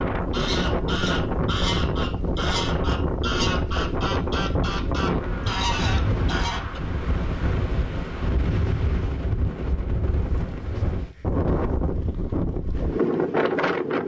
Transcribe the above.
(no speech)